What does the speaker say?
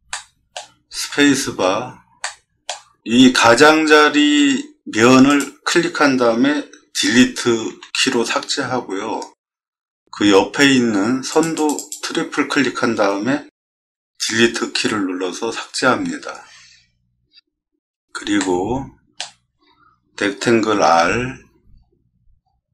스페이스바, 이 가장자리 면을 클릭한 다음에 딜리트 키로 삭제하고요. 그 옆에 있는 선도 트리플 클릭한 다음에 딜리트 키를 눌러서 삭제합니다. 그리고 렉탱글 R,